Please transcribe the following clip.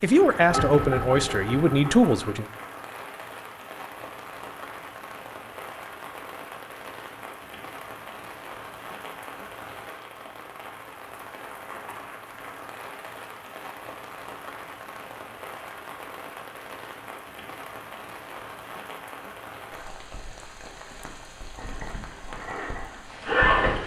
If you were asked to open an oyster, you would need tools, would you?